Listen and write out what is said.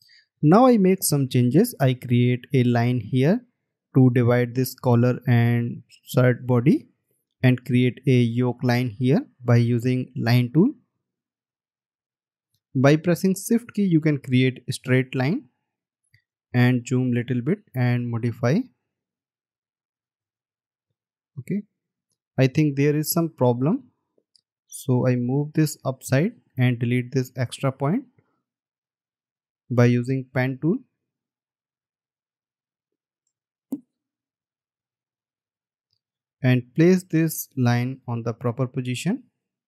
Now I make some changes. I create a line here to divide this collar and shirt body and create a yoke line here by using line tool. By pressing shift key you can create a straight line and zoom little bit and modify. Okay, I think there is some problem, so I move this upside and delete this extra point by using pen tool. And place this line on the proper position